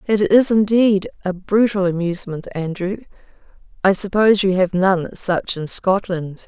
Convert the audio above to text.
"It is indeed a brutal amusement, Andrew. I suppose you have none such in Scotland."